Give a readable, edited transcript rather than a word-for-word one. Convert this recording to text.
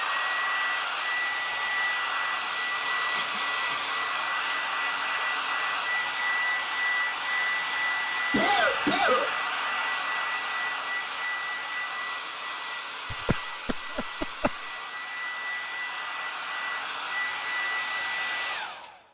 (no speech)